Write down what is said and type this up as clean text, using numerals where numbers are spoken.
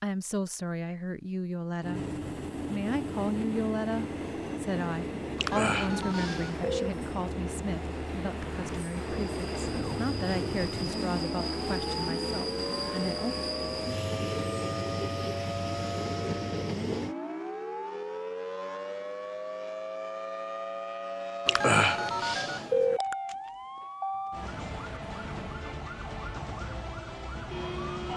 I am so sorry I hurt you, Yoletta. May I call you Yoletta? Said I, all at once remembering that she had called me Smith without the customary prefix. Not that I cared 2 straws about the question myself. And it